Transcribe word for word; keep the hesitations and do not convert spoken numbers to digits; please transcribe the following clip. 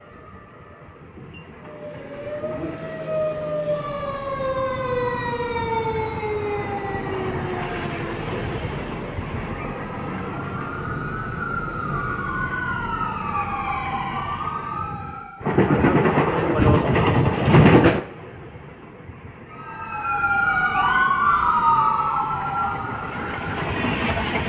(no speech)